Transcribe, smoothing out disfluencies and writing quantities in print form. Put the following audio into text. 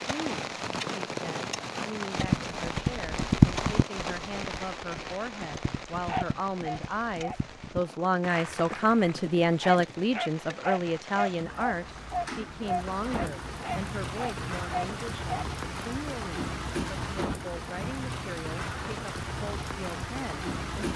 she said, leaning back in her chair and placing her hand above her forehead, while her almond eyes, those long eyes so common to the angelic legions of early Italian art, became longer, and her voice more languishing. Similarly, she had gold writing materials, pick up a cold steel pen, and